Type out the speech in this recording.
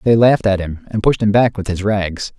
They laughed at him and pushed him back with his rags.